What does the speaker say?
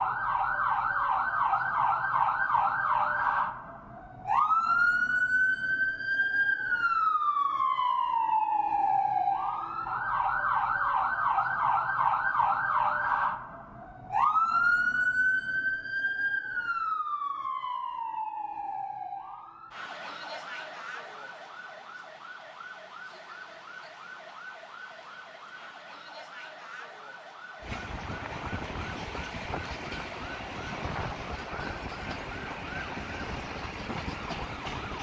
(no speech)